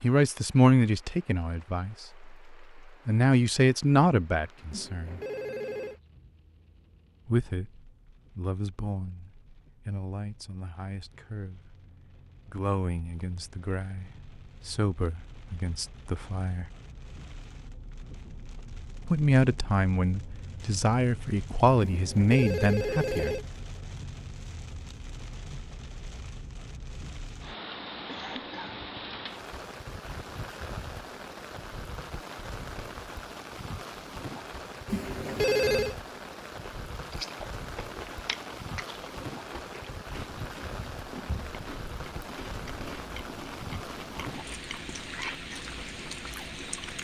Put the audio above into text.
He writes this morning that he's taken our advice. And now you say it's not a bad concern. With it, love is born, and alights on the highest curve, glowing against the gray, sober against the fire. Point me out a time when desire for equality has made them happier.